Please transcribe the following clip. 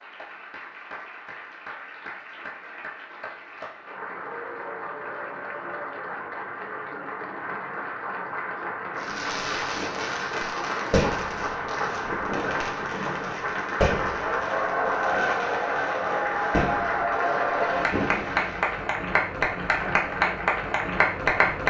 (no speech)